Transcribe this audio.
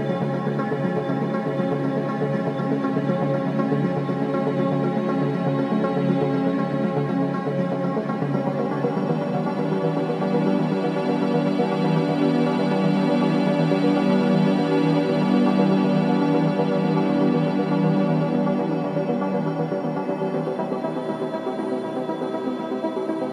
(no speech)